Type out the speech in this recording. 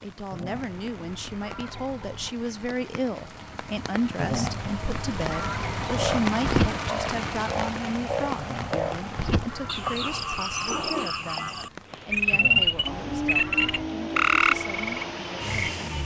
A doll never knew when she might be told that she was very ill, and undressed and put to bed, or she might yet just have got on her new frock and bedding, and took the greatest possible care of them. And yet they were always dealt with, and given to sudden evil dreams.